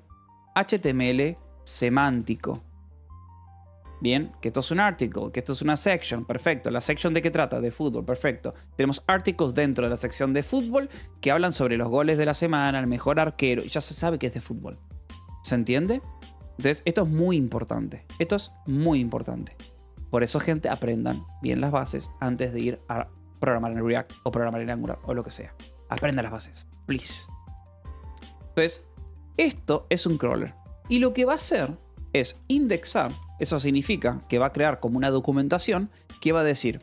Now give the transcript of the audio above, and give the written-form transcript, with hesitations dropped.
HTML semántico. Bien, que esto es un article, que esto es una section, perfecto. ¿La section de qué trata? De fútbol, perfecto. Tenemos articles dentro de la sección de fútbol que hablan sobre los goles de la semana, el mejor arquero, y ya se sabe que es de fútbol. ¿Se entiende? Entonces, esto es muy importante. Esto es muy importante. Por eso, gente, aprendan bien las bases antes de ir a programar en React o programar en Angular o lo que sea. Aprendan las bases, please. Entonces, esto es un crawler. Y lo que va a hacer es indexar. Eso significa que va a crear como una documentación que va a decir,